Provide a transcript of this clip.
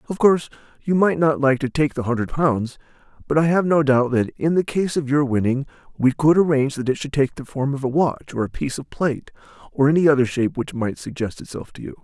Of course, you might not like to take the £100, but I have no doubt that in the case of your winning, we could arrange that it should take the form of a watch or a piece of plate, or any other shape which might suggest itself to you.